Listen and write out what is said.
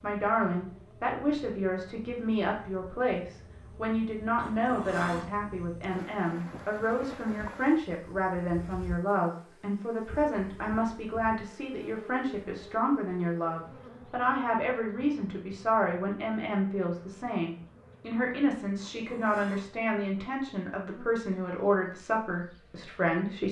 My darling, that wish of yours to give me up your place, when you did not know that I was happy with M.M., arose from your friendship rather than from your love, and for the present I must be glad to see that your friendship is stronger than your love, but I have every reason to be sorry when M.M. feels the same. In her innocence she could not understand the intention of the person who had ordered the supper. Friend, she